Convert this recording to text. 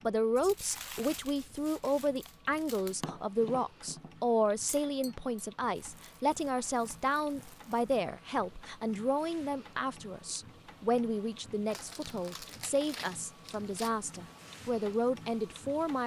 but the ropes which we threw over the angles of the rocks or salient points of ice, letting ourselves down by their help and drawing them after us when we reached the next foothold, saved us from disaster, where the road ended 4 miles